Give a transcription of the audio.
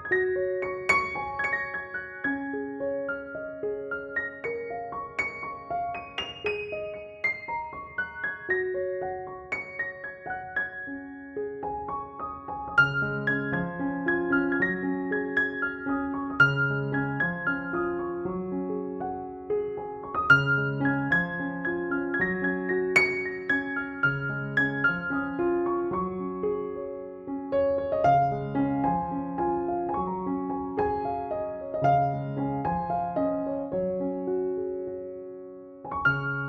(no speech)